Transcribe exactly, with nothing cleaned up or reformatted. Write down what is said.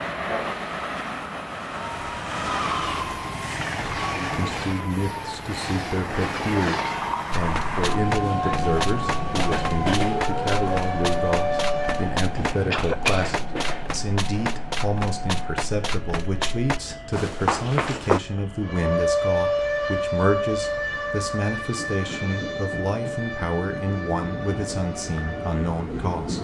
You see myths to suit their pet fears, and for indolent observers, it was convenient to catalog those dogs in antithetical classes. It's indeed almost imperceptible, which leads to the personification of the wind as God, which merges this manifestation of life and power in one with its unseen, unknown cause.